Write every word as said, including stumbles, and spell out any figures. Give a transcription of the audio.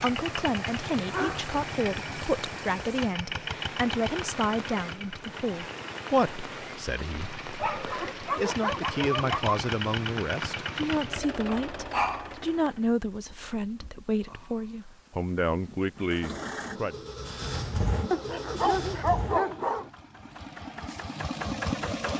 Uncle Clem and Henny each caught hold of the foot of Rag at the end, and let him slide down into the hole. "What?" said he. "Is not the key of my closet among the rest?" "Did you not see the light? Did you not know there was a friend that waited for you?" "Come down quickly," cried.